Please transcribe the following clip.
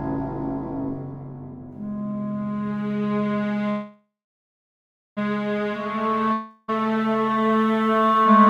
(no speech)